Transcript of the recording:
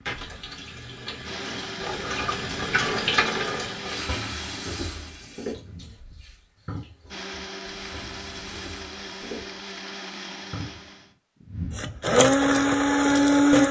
(no speech)